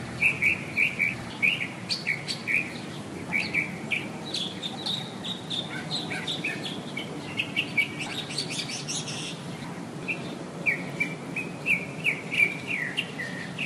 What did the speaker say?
(no speech)